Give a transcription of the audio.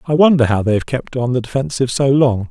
I wonder how they've kept on the defensive so long.